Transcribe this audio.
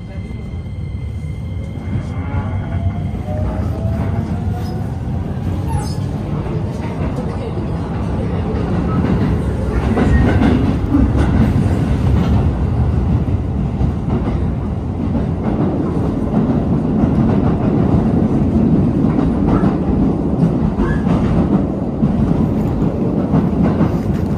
(no speech)